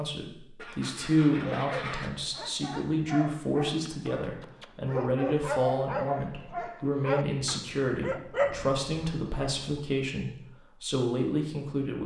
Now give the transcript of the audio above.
These two malcontents secretly drew forces together and were ready to fall on Ormond, who remained in security, trusting to the pacification so lately concluded with